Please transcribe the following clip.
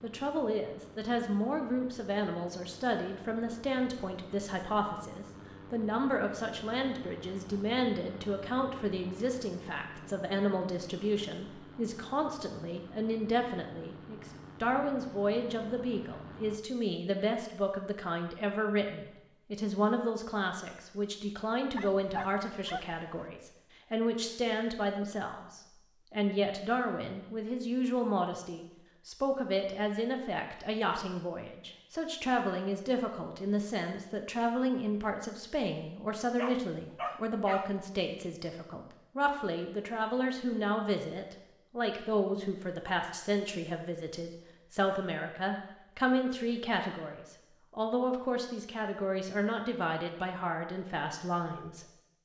The trouble is that as more groups of animals are studied from the standpoint of this hypothesis, the number of such land bridges demanded to account for the existing facts of animal distribution is constantly and indefinitely. Darwin's Voyage of the Beagle is to me the best book of the kind ever written. It is one of those classics which decline to go into artificial categories, and which stand by themselves. And yet Darwin, with his usual modesty, spoke of it as in effect a yachting voyage. Such traveling is difficult in the sense that traveling in parts of Spain or southern Italy or the Balkan states is difficult. Roughly, the travelers who now visit, like those who for the past century have visited South America, come in 3 categories, although of course these categories are not divided by hard and fast lines.